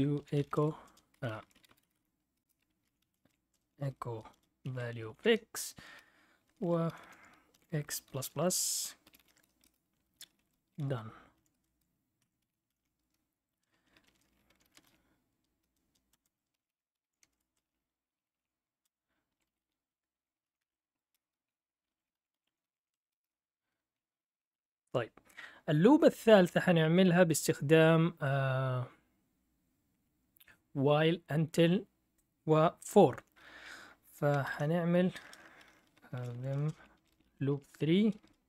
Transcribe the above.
echo echo value of x و x plus done. طيب اللوبة الثالثة حنعملها باستخدام while until و for. فحنعمل loop 3